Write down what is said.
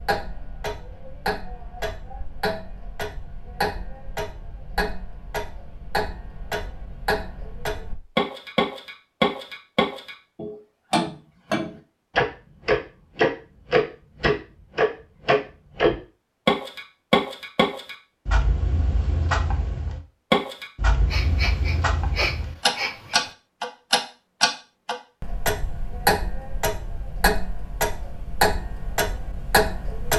(no speech)